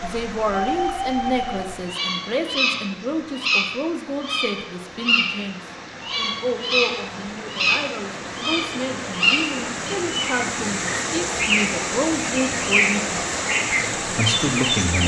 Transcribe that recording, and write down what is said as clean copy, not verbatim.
They wore rings and necklaces and bracelets and brooches of rose gold set with pink gems. And all four of the new arrivals, goldsmith and weaver, carried cartoons of sticks made of rose wood or needles. I stood looking